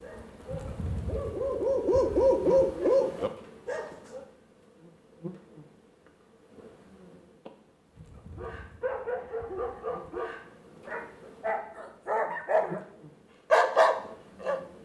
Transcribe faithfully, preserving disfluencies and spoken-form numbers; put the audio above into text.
(no speech)